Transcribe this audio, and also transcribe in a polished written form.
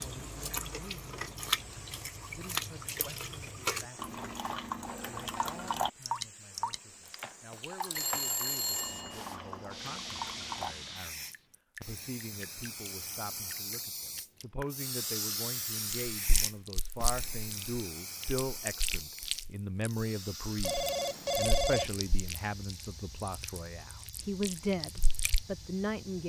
Now, where will it be agreeable to me that we hold our conference? Inquired Aramis, perceiving that people were stopping to look at them. Supposing that they were going to engage in one of those far-famed duels still extant in the memory of the Parisians, and especially the inhabitants of the Place Royale. He was dead, but the nightingale